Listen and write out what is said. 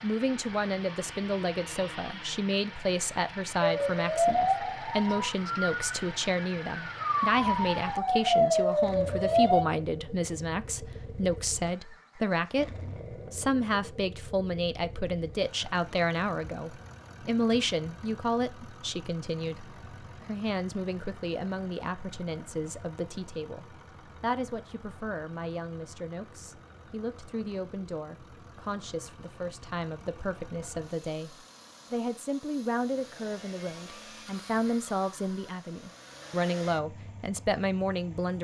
Moving to one end of the spindle-legged sofa, she made place at her side for Maximus, and motioned Noakes to a chair near them. "I have made application to a home for the feeble-minded, Mrs. Max," Noakes said. "The racket? Some half-baked fulminate I put in the ditch out there an hour ago. Immolation, you call it?" she continued, her hands moving quickly among the appurtenances of the tea-table. "That is what you prefer, my young Mr. Noakes." He looked through the open door, conscious for the first time of the perfectness of the day. They had simply rounded a curve in the road, and found themselves in the avenue. "Running low, and spent my morning blundering